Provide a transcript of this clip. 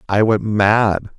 I went mad.